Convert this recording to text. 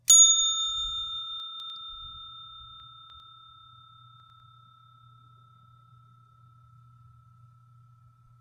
(no speech)